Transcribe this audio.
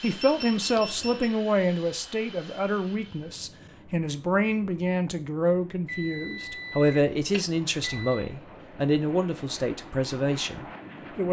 He felt himself slipping away into a state of utter weakness, and his brain began to grow confused. However, it is an interesting mummy, and in a wonderful state of preservation.